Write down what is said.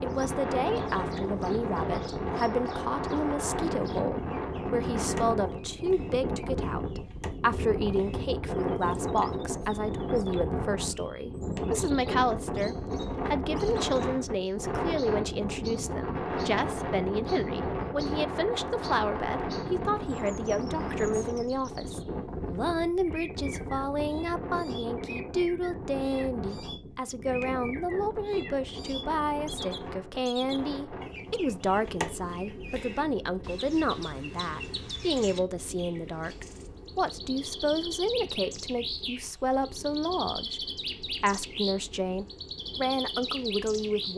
It was the day after the bunny rabbit had been caught in a mosquito hole, where he swelled up too big to get out, after eating cake from the glass box, as I told you in the first story. Mrs. McAllister had given the children's names clearly when she introduced them, Jess, Benny, and Henry. When he had finished the flower bed, he thought he heard the young doctor moving in the office. London Bridge is falling up on Yankee Doodle Dandy, as we go round the mulberry bush to buy a stick of candy. It was dark inside, but the bunny uncle did not mind that, being able to see in the dark. What do you suppose was in the cake to make you swell up so large? Asked Nurse Jane. Ran Uncle Wiggily with